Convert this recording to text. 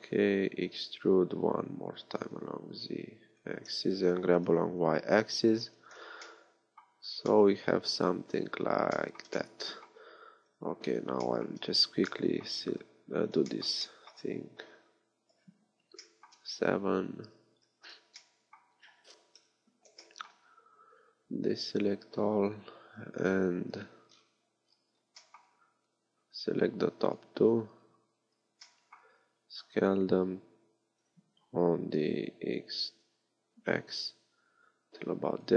Okay, extrude one more time along the axis and grab along y-axis, so we have something like that. Okay, now I'll just quickly do this thing. 7, deselect all and select the top two, scale them on the x till about there.